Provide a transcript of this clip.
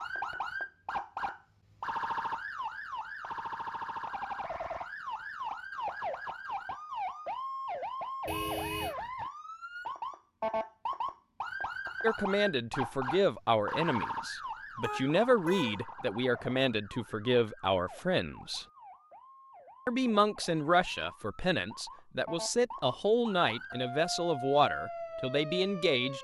We are commanded to forgive our enemies, but you never read that we are commanded to forgive our friends. There be monks in Russia for penance that will sit a whole night in a vessel of water till they be engaged